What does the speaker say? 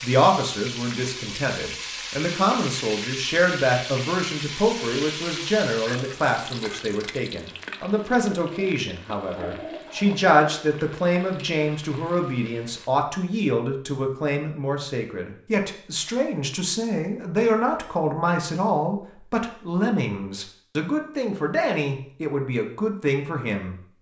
The officers were discontented, and the common soldiers shared that aversion to popery which was general in the class from which they were taken. On the present occasion, however, she judged that the claim of James to her obedience ought to yield to a claim more sacred. "Yet, strange to say, they are not called mice at all, but lemmings. A good thing for Danny, it would be a good thing for him."